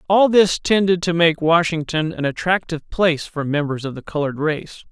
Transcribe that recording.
All this tended to make Washington an attractive place for members of the colored race.